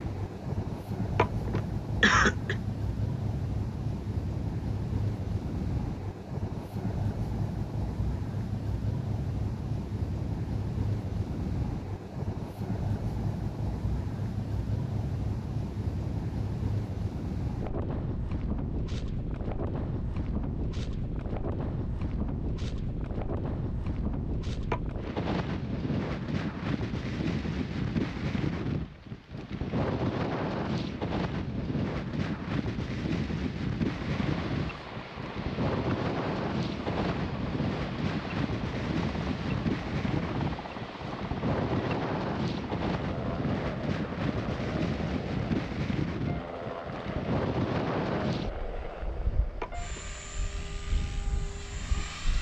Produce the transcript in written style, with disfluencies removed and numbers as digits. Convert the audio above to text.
(no speech)